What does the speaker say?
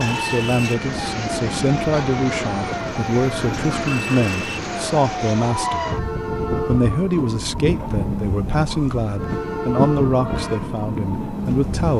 Se lambetis in se centra delusion that were Sir Tristram's men sought their master. When they heard he was escaped then, they were passing glad, and on the rocks they found him, and with towels